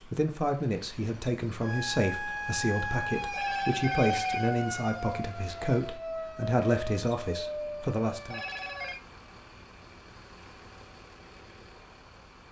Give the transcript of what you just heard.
Within 5 minutes he had taken from his safe a sealed packet, which he placed in an inside pocket of his coat, and had left his office for the last time.